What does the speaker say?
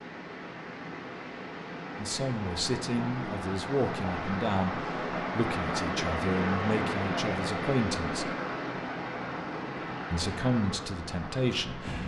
And some were sitting, others walking up and down, looking at each other and making each other's acquaintance, and succumbed to the temptation